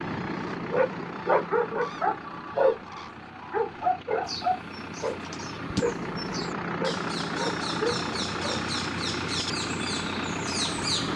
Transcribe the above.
(no speech)